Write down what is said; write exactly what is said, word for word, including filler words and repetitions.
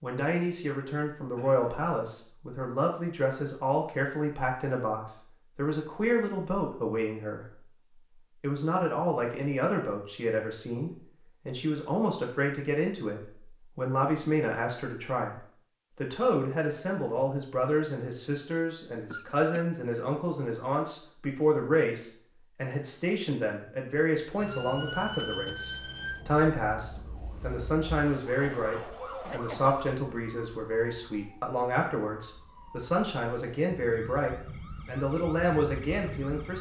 When Dionysia returned from the royal palace, with her lovely dresses all carefully packed in a box, there was a queer little boat awaiting her. It was not at all like any other boat she had ever seen, and she was almost afraid to get into it, when Labismena asked her to try it. The toad had assembled all his brothers and his sisters and his cousins and his uncles and his aunts before the race, and had stationed them at various points along the path of the race. Time passed, and the sunshine was very bright, and the soft gentle breezes were very sweet. Not long afterwards, the sunshine was again very bright, and the little lamb was again feeling frisky.